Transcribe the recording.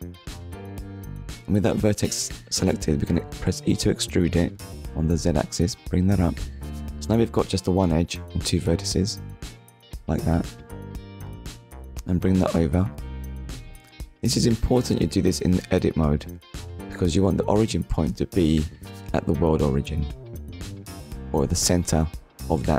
With that vertex selected, we can press E to extrude it on the Z axis, bring that up. So now we've got just the one edge and two vertices, like that. And bring that over. This is important you do this in edit mode, because you want the origin point to be at the world origin, or the center of that